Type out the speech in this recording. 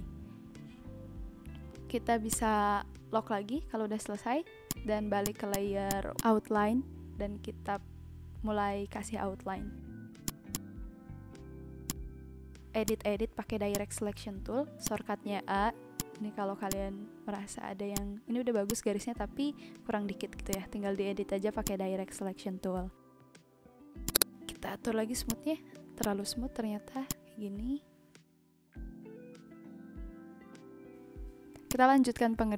Kita bisa lock lagi kalau udah selesai, dan balik ke layer outline, dan kita mulai kasih outline. Edit pakai direct selection tool, shortcutnya A. Ini kalau kalian merasa ada yang ini udah bagus garisnya tapi kurang dikit gitu ya, tinggal diedit aja pakai direct selection tool. Kita atur lagi smoothnya, terlalu smooth ternyata kayak gini. Kita lanjutkan pengerjaan